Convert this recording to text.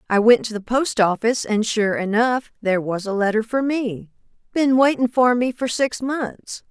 I went to the post office, and sure enough, there was a letter for me. Been waiting for me for 6 months.